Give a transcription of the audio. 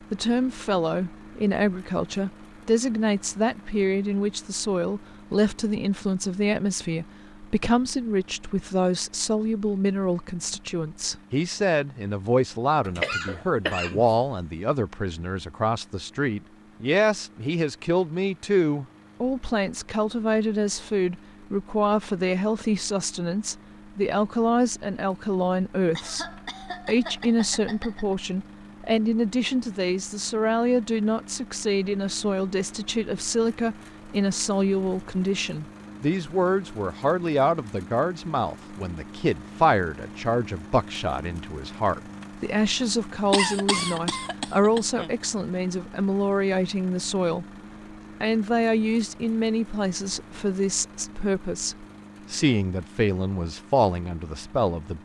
The term fallow in agriculture designates that period in which the soil, left to the influence of the atmosphere, becomes enriched with those soluble mineral constituents. He said, in a voice loud enough to be heard by Wall and the other prisoners across the street, "Yes, he has killed me too." All plants cultivated as food require for their healthy sustenance the alkalis and alkaline earths, each in a certain proportion, and in addition to these, the Soralia do not succeed in a soil destitute of silica in a soluble condition. These words were hardly out of the guard's mouth when the kid fired a charge of buckshot into his heart. The ashes of coals and lignite are also excellent means of ameliorating the soil, and they are used in many places for this purpose. Seeing that Phelan was falling under the spell of the